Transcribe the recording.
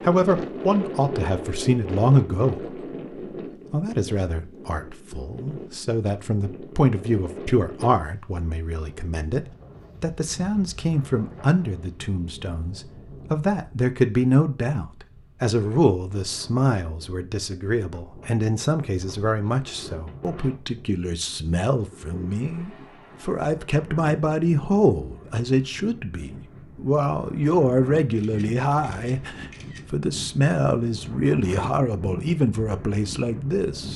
However, one ought to have foreseen it long ago. Well, that is rather artful, so that from the point of view of pure art, one may really commend it. That the sounds came from under the tombstones, of that there could be no doubt. As a rule, the smiles were disagreeable, and in some cases very much so. No particular smell from me, for I've kept my body whole, as it should be, while you're regularly high, for the smell is really horrible, even for a place like this.